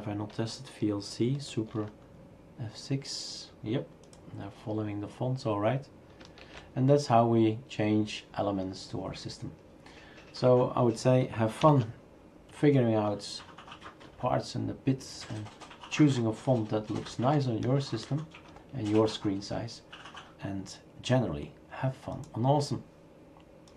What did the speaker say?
Final tested VLC Super F6. Yep, they're following the fonts all right. And that's how we change elements to our system. So I would say have fun figuring out parts and the bits and choosing a font that looks nice on your system and your screen size, and generally have fun on Awesome.